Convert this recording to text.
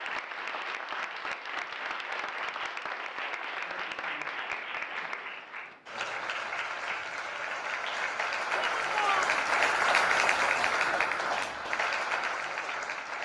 (no speech)